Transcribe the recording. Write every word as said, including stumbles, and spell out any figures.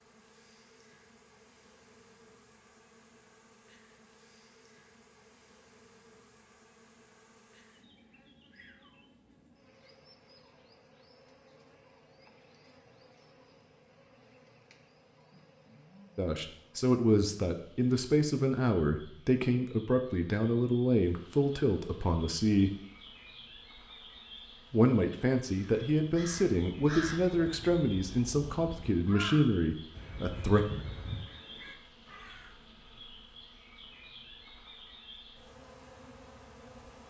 Gosh. So it was that, in the space of an hour, they came abruptly down a little lane full tilt upon the sea. One might fancy that he had been sitting with his nether extremities in some complicated machinery. A thro-